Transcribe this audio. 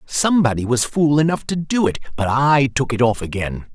Somebody was fool enough to do it, but I took it off again.